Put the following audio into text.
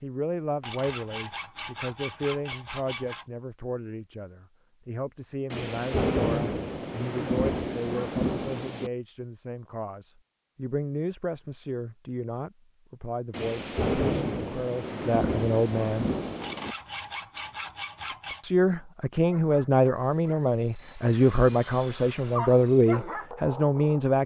He really loved Waverly because their feelings and projects never thwarted each other. He hoped to see him united with Dora, and he rejoiced that they were publicly engaged in the same cause. "You bring news for us, monsieur, do you not?" replied the voice, impatient and querulous as that of an old man. "Monsieur, a king who has neither army nor money, as you have heard my conversation with my brother Louis, has no means of